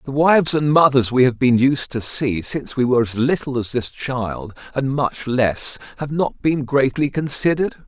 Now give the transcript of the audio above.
The wives and mothers we have been used to see since we were as little as this child, and much less, have not been greatly considered.